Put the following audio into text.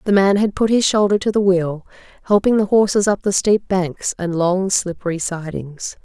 The man had put his shoulder to the wheel, helping the horses up the steep banks and long, slippery sidings.